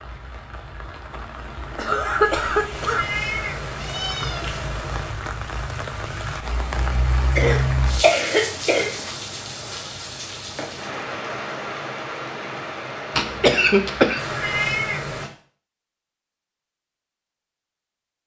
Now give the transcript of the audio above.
(no speech)